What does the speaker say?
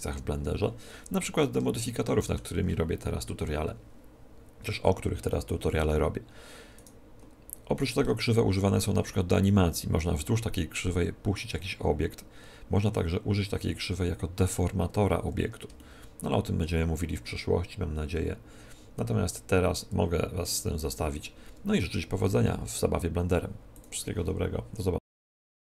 w Blenderze, na przykład do modyfikatorów, nad którymi robię teraz tutoriale, też o których teraz tutoriale robię. Oprócz tego krzywe używane są na przykład do animacji. Można wzdłuż takiej krzywej puścić jakiś obiekt. Można także użyć takiej krzywej jako deformatora obiektu. No ale o tym będziemy mówili w przyszłości, mam nadzieję. Natomiast teraz mogę Was z tym zostawić. No i życzyć powodzenia w zabawie Blenderem. Wszystkiego dobrego. Do zobaczenia.